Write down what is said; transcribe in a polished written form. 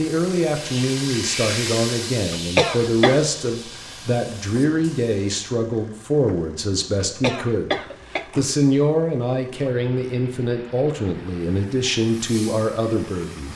The early afternoon we started on again, and for the rest of that dreary day struggled forwards as best we could. The Signor and I carrying the infinite alternately in addition to our other burdens.